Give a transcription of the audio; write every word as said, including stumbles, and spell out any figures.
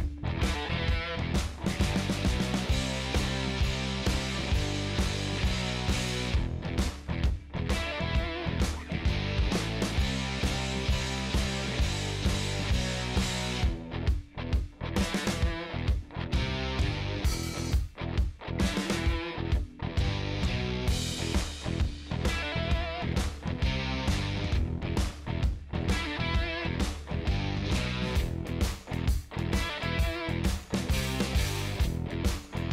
(no speech)